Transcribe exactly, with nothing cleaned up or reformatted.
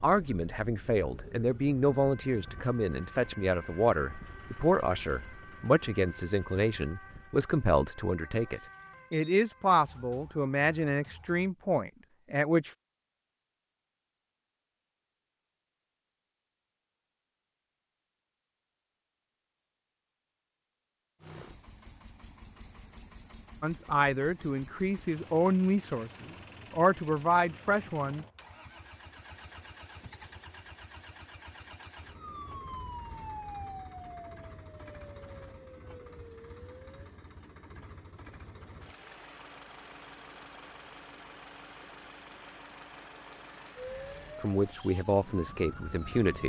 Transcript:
Argument having failed, and there being no volunteers to come in and fetch me out of the water, the poor usher, much against his inclination, was compelled to undertake it. It is possible to imagine an extreme point at which wants either to increase his own resources or to provide fresh ones. From which we have often escaped with impunity.